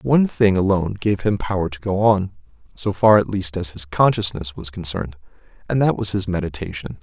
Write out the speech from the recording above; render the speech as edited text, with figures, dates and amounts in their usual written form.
One thing alone gave him power to go on, so far at least as his consciousness was concerned, and that was his meditation.